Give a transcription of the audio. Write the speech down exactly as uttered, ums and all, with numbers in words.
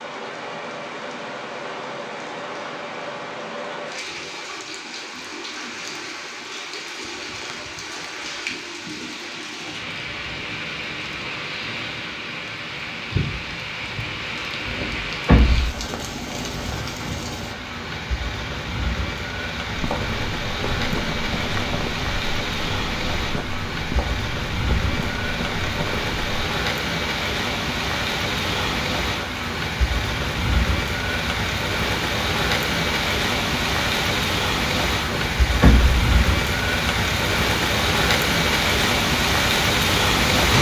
(no speech)